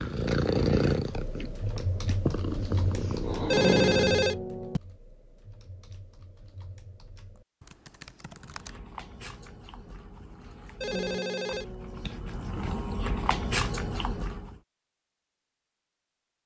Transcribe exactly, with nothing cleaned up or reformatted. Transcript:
(no speech)